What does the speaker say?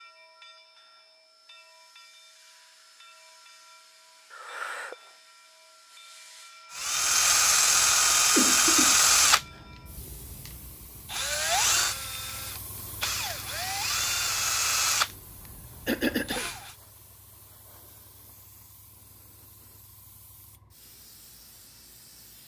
(no speech)